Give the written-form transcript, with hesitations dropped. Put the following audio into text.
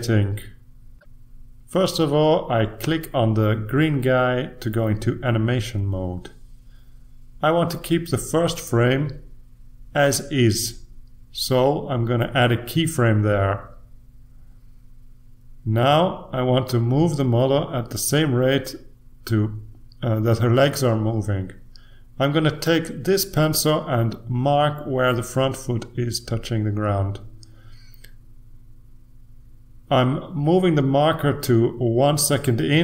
First of all, I click on the green guy to go into animation mode. I want to keep the first frame as is, so I'm going to add a keyframe there. Now I want to move the model at the same rate that her legs are moving. I'm going to take this pencil and mark where the front foot is touching the ground. I'm moving the marker to 1 second in